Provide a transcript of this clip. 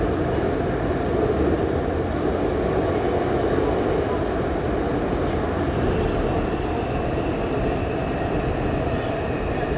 (no speech)